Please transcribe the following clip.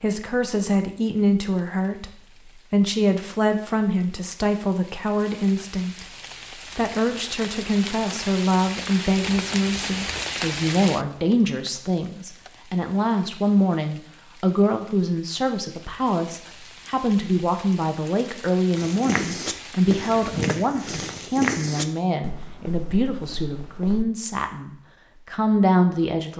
His curses had eaten into her heart, and she had fled from him to stifle the coward instinct that urged her to confess her love and beg his mercy. These more dangerous things, and at last one morning a girl who was in service at the palace happened to be walking by the lake early in the morning, and beheld a wonderfully handsome young man in a beautiful suit of green satin come down to the edge of